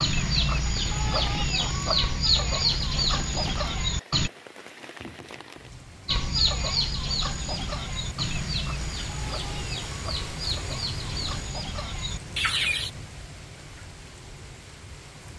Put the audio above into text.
(no speech)